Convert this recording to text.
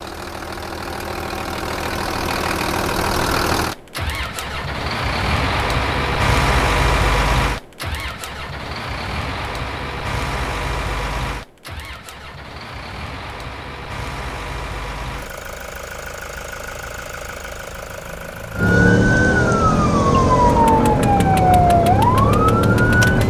(no speech)